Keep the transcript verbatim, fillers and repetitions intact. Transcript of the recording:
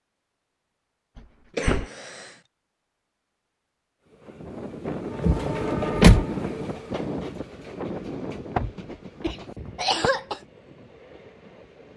(no speech)